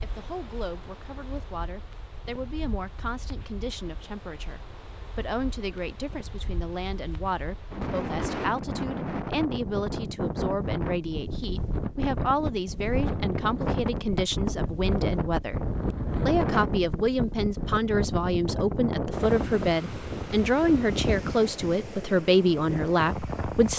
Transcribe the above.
If the whole globe were covered with water, there would be a more constant condition of temperature. But owing to the great difference between the land and water, both as to altitude and the ability to absorb and radiate heat, we have all of these varied and complicated conditions of wind and weather. Lay a copy of William Penn's ponderous volumes open at the foot of her bed, and drawing her chair close to it, with her baby on her lap, would